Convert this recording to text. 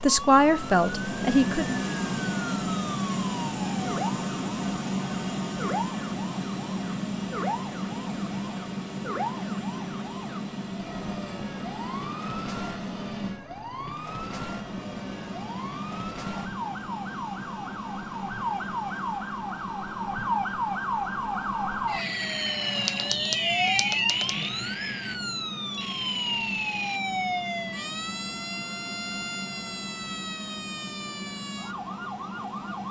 The Squire felt that he could